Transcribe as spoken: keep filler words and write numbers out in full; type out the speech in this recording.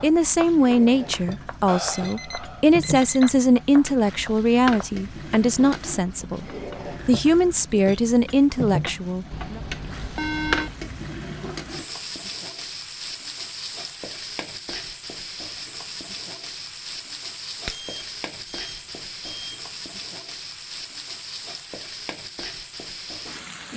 In the same way, nature, also, in its essence is an intellectual reality and is not sensible. The human spirit is an intellectual.